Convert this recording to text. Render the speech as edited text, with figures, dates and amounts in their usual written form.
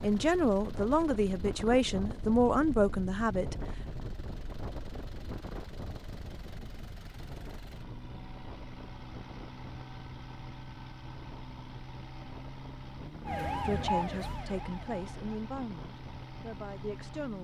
In general, the longer the habituation, the more unbroken the habit. After a change has taken place in the environment, whereby the external